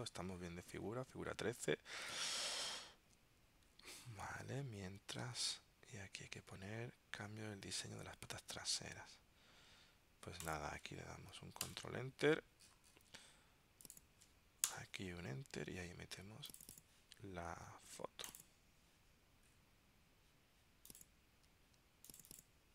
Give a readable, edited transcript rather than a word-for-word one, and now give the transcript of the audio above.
Estamos bien de figura 13. Vale, mientras... Y aquí hay que poner cambio del diseño de las patas traseras. Pues nada, aquí le damos un control enter. Aquí un enter y ahí metemos la foto.